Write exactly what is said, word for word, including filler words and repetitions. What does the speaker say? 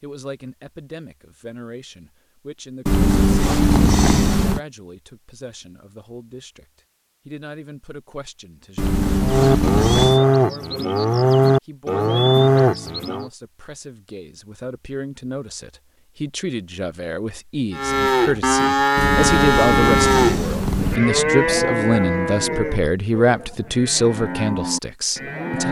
It was like an epidemic of veneration, which in the course of time gradually took possession of the whole district. He did not even put a question to Jean. He bore the embarrassing and almost oppressive gaze without appearing to notice it. He treated Javert with ease and courtesy, as he did all the rest of the world. In the strips of linen thus prepared, he wrapped the two silver candlesticks.